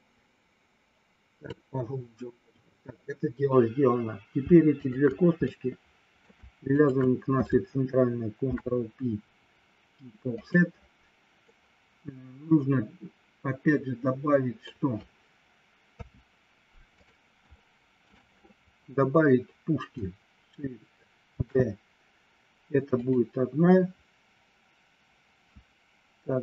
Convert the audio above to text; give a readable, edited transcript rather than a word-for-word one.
Так, это дело сделано. Теперь эти две косточки привязываем к нашей центральной Ctrl-P и Offset. Нужно опять же добавить что? Добавить пушки. Это будет одна.